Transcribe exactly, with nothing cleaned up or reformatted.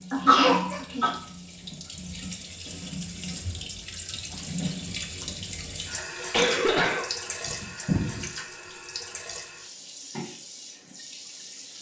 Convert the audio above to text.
Okay.